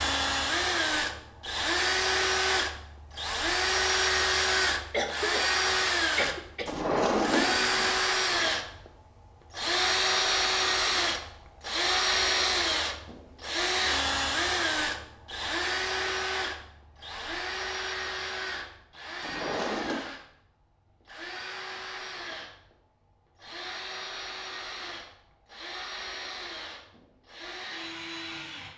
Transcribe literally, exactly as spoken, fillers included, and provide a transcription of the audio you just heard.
(no speech)